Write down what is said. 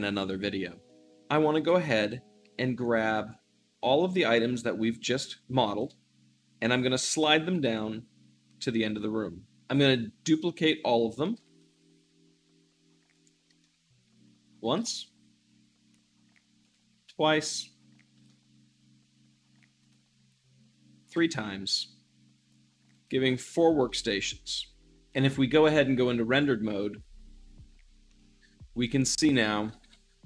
in another video. I want to go ahead and grab all of the items that we've just modeled, and I'm going to slide them down to the end of the room. I'm going to duplicate all of them once, twice, 3 times, giving 4 workstations. And if we go ahead and go into rendered mode, we can see now